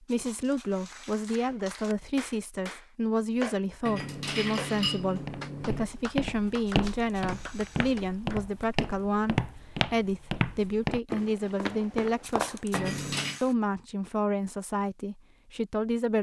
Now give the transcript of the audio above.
Mrs. Ludlow was the eldest of the 3 sisters and was usually thought the most sensible, the classification being in general that Lillian was the practical one, Edith the beauty, and Isabel the intellectual superior. So much in Florence society, she told Isabel